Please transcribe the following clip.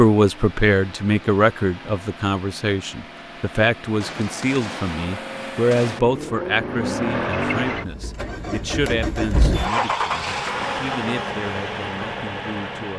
was prepared to make a record of the conversation. The fact was concealed from me, whereas both for accuracy and frankness, it should have been submitted to me, even if there had been nothing due to